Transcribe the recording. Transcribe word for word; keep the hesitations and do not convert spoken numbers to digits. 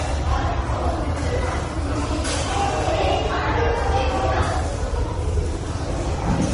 (no speech)